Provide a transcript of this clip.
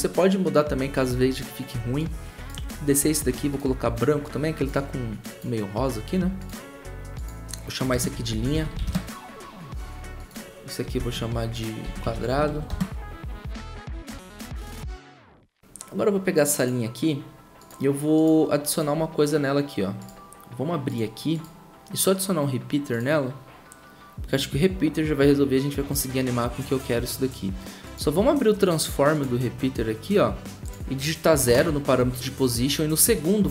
Você pode mudar também caso veja que fique ruim. Descer esse daqui, vou colocar branco também, que ele tá com meio rosa aqui, né? Vou chamar esse aqui de linha. Esse aqui eu vou chamar de quadrado. Agora eu vou pegar essa linha aqui e eu vou adicionar uma coisa nela aqui, ó. Vamos abrir aqui e só adicionar um repeater nela. Porque acho que o repeater já vai resolver, a gente vai conseguir animar com o que eu quero isso daqui. Só vamos abrir o transform do repeater aqui, ó. E digitar 0 no parâmetro de position e no segundo